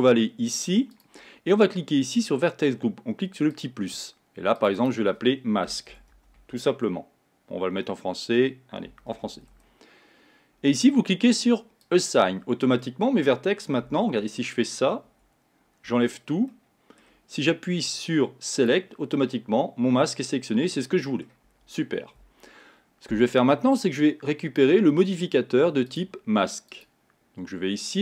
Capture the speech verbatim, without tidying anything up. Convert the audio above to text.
On va aller ici et on va cliquer ici sur Vertex Group. On clique sur le petit plus. Et là, par exemple, je vais l'appeler masque. Tout simplement. On va le mettre en français. Allez, en français. Et ici, vous cliquez sur Assign. Automatiquement, mes vertex maintenant, regardez, si je fais ça, j'enlève tout. Si j'appuie sur Select, automatiquement, mon masque est sélectionné. C'est ce que je voulais. Super. Ce que je vais faire maintenant, c'est que je vais récupérer le modificateur de type masque. Donc je vais ici.